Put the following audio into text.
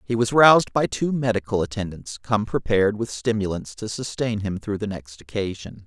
He was roused by 2 medical attendants, come prepared with stimulants to sustain him through the next occasion.